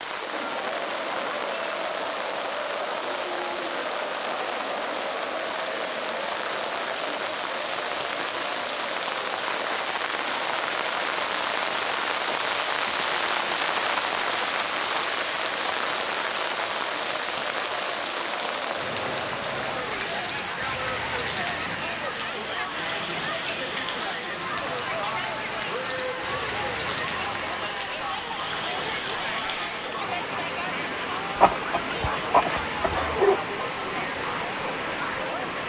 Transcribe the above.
(no speech)